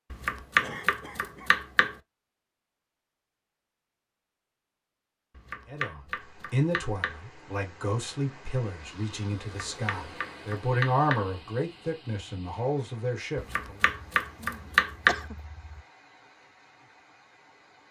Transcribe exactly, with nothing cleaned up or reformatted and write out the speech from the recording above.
Head on, in the twilight, like ghostly pillars reaching into the sky, they're putting armor of great thickness in the hulls of their ships.